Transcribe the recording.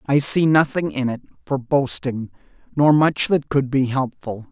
I see nothing in it for boasting, nor much that could be helpful.